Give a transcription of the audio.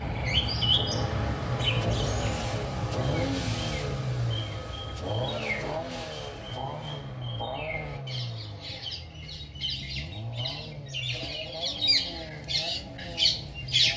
(no speech)